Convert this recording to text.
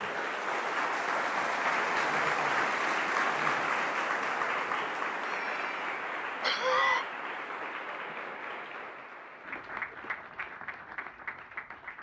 (no speech)